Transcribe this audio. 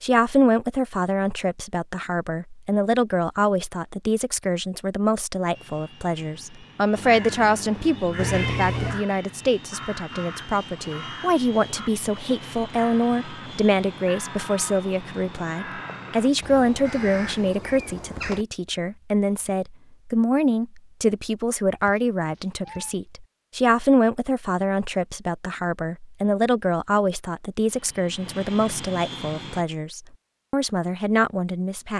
She often went with her father on trips about the harbor, and the little girl always thought that these excursions were the most delightful of pleasures. I'm afraid the Charleston people resent the fact that the United States is protecting its property. Why do you want to be so hateful, Eleanor? Demanded Grace before Sylvia could reply. As each girl entered the room, she made a curtsy to the pretty teacher, and then said, "Good morning," to the pupils who had already arrived and took her seat. She often went with her father on trips about the harbor, and the little girl always thought that these excursions were the most delightful of pleasures. Eleanor's mother had not wanted Miss Patton